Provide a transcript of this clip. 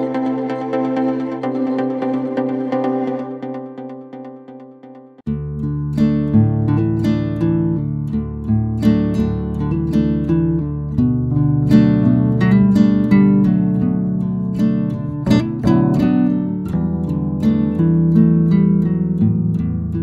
(no speech)